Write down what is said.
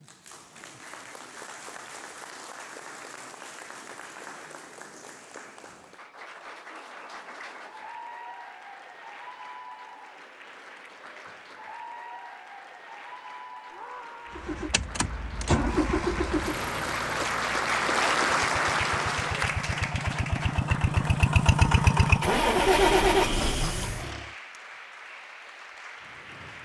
(no speech)